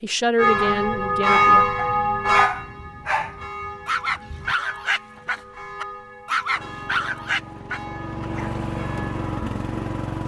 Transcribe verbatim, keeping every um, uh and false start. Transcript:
He shuddered again and again at the